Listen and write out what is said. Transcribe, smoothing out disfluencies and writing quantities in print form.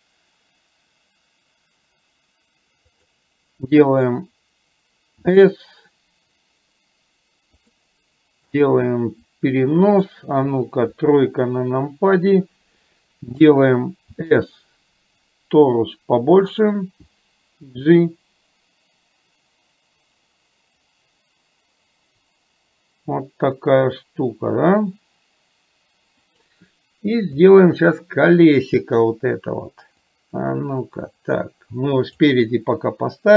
Делаем S. Делаем перенос. А ну-ка, тройка на нампаде. Делаем S. Торус побольше. G. Вот такая штука, да? И сделаем сейчас колесико вот это вот. А ну-ка, так. Мы его спереди пока поставим.